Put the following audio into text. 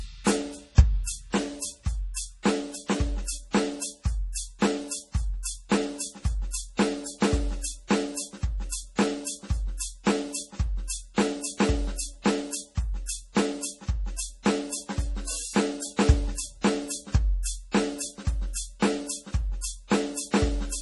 (no speech)